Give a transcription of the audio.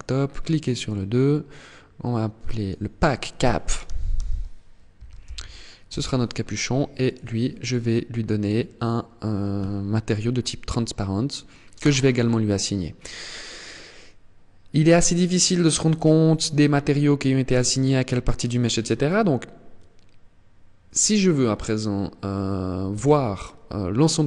Top, cliquez sur le 2. On va appeler le pack cap. Ce sera notre capuchon et lui, je vais lui donner un matériau de type transparent que je vais également lui assigner. Il est assez difficile de se rendre compte des matériaux qui ont été assignés à quelle partie du mesh, etc. Donc, si je veux à présent voir l'ensemble